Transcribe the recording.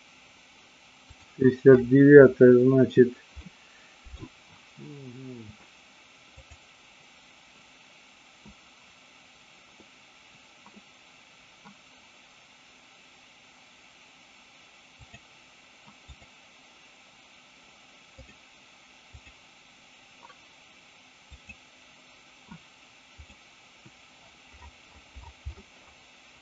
59, значит,